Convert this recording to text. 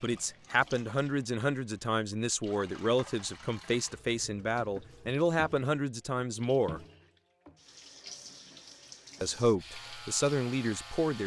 But it's happened hundreds and hundreds of times in this war that relatives have come face to face in battle, and it'll happen hundreds of times more. As hoped, the Southern leaders poured their